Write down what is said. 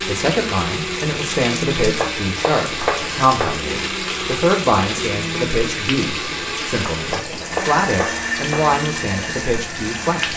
The second line, and it will stand for the pitch D sharp, compounded. The third line stands for the pitch B, synchrony, flatted, and the line will stand for the pitch B flat.